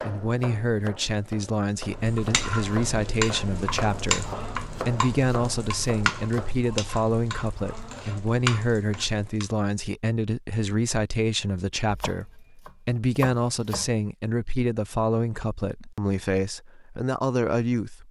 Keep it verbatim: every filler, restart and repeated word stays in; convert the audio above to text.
And when he heard her chant these lines, he ended his recitation of the chapter, and began also to sing, and repeated the following couplet. And when he heard her chant these lines, he ended his recitation of the chapter, and began also to sing, and repeated the following couplet. Homely face, and the other a youth,